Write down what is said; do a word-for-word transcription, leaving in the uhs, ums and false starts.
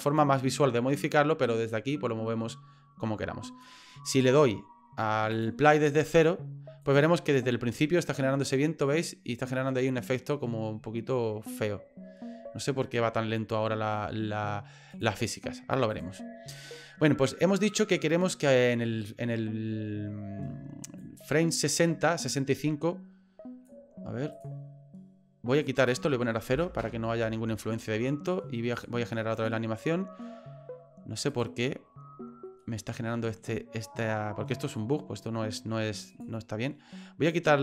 forma más visual de modificarlo, pero desde aquí pues lo movemos como queramos. Si le doy al play desde cero, pues veremos que desde el principio está generando ese viento, ¿veis? Y está generando ahí un efecto como un poquito feo. No sé por qué va tan lento ahora la, la, las físicas. Ahora lo veremos. Bueno, pues hemos dicho que queremos que en el, en el frame sesenta, sesenta y cinco... A ver... Voy a quitar esto, le voy a poner a cero para que no haya ninguna influencia de viento. Y voy a, voy a generar otra vez la animación. No sé por qué me está generando este... este porque esto es un bug, pues esto no, es, no, es, no está bien. Voy a quitar